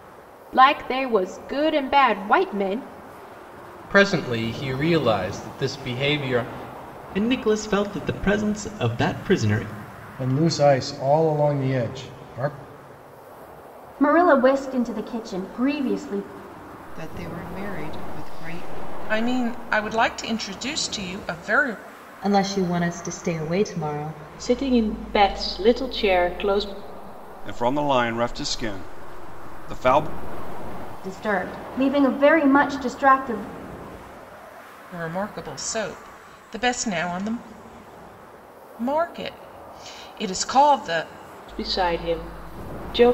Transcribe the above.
Like they was good and bad white men. Presently he realized that this behavior, and Nicholas felt that the presence of that prisoner and loose ice all along the edge. Harp? Marilla whisked into the kitchen, grievously. That they were married with great... I would like to introduce to you a very... Unless you want us to stay away tomorrow. Sitting in Beth's little chair close... And from the lion reft his skin. The foul... Disturbed, leaving a very much distracted... A remarkable soap, the best now on the market. It is called the... Beside him,